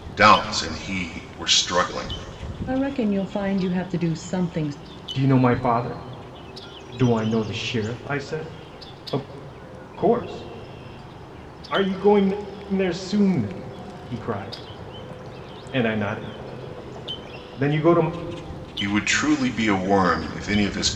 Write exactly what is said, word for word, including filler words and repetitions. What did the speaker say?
Downs and he were struggling. I reckon you'll find you have to do something. Do you know my father? Do I know the sheriff? I said. Of course. Are you going there soon? He cried. And I nodded. Then you go to... He would truly be a worm if any of his